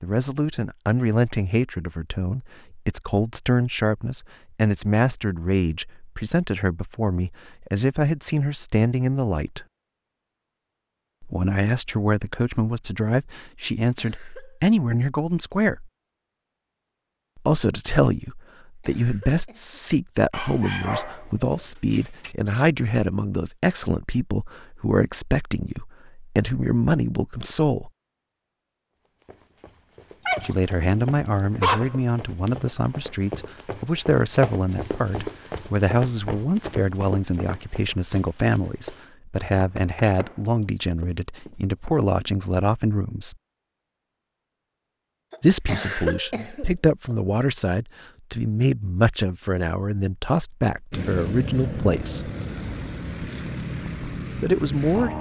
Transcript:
The resolute and unrelenting hatred of her tone, its cold stern sharpness, and its mastered rage, presented her before me as if I had seen her standing in the light. When I asked her where the coachman was to drive, she answered, "Anywhere near Golden Square." "Also to tell you that you had best seek that home of yours with all speed, and hide your head among those excellent people who are expecting you, and whom your money will console." She laid her hand on my arm and hurried me on to one of the somber streets, of which there are several in that part, where the houses were once fair dwellings in the occupation of single families, but have and had long degenerated into poor lodgings let off in rooms. "This piece of pollution, picked up from the waterside, to be made much of for an hour, and then tossed back to her original place." But it was more